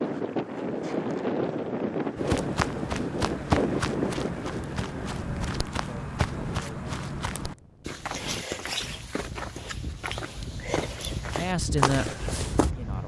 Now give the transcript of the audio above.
Fast in that